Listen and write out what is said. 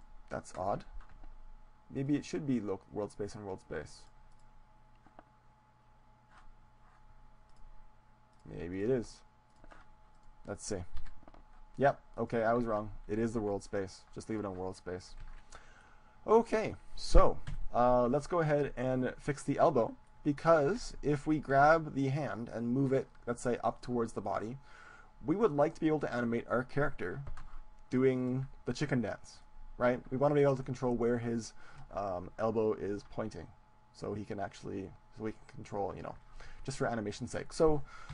That's odd. Maybe it should be world space and world space. Maybe it is. Let's see. Yep, okay, I was wrong. It is the world space. Just leave it on world space. Okay, so let's go ahead and fix the elbow, because if we grab the hand and move it, let's say, up towards the body, we would like to be able to animate our character doing the chicken dance, right? We want to be able to control where his elbow is pointing, so we can control, you know, just for animation's sake. So